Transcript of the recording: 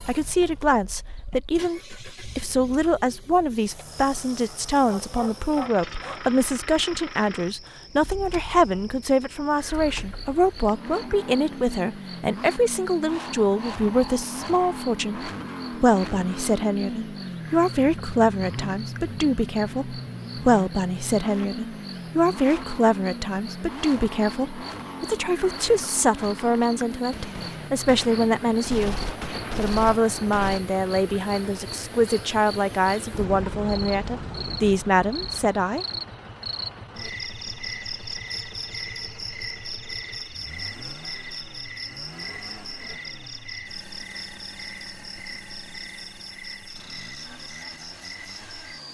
I could see at a glance that even if so little as one of these fastened its talons upon the pull rope of Mrs. Gushington Andrews, nothing under heaven could save it from laceration. A rope walk won't be in it with her, and every single little jewel will be worth a small fortune. Well, Bunny, said Henrietta, you are very clever at times, but do be careful. Well, Bunny, said Henrietta, you are very clever at times, but do be careful. It's a trifle too subtle for a man's intellect, especially when that man is you. What a marvellous mind there lay behind those exquisite childlike eyes of the wonderful Henrietta. These, madam, said I.